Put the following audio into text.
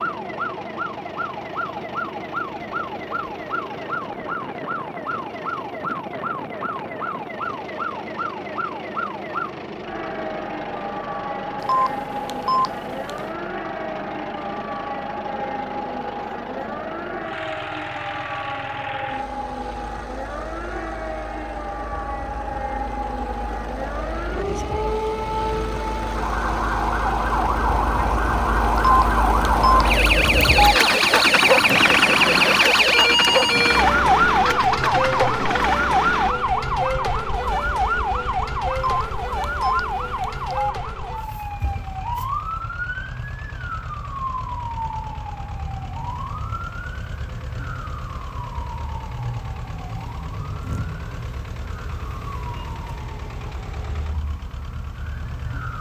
(no speech)